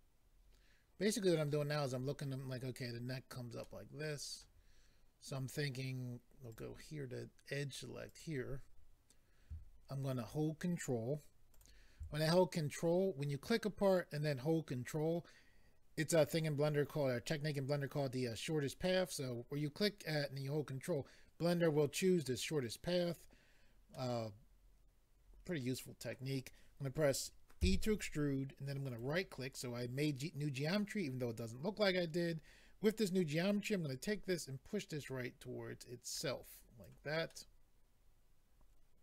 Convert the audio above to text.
Basically what I'm doing now is I'm looking, I'm like, okay, the neck comes up like this. So I'm thinking, we'll go here to edge select here. I'm going to hold control. When I hold control, when you click a part and then hold control, it's a thing in Blender called, a technique in Blender called the shortest path. So where you click at and you hold control, Blender will choose the shortest path. Pretty useful technique. I'm going to press E to extrude, and then I'm going to right click. So I made new geometry, even though it doesn't look like I did. With this new geometry, I'm going to take this and push this right towards itself like that.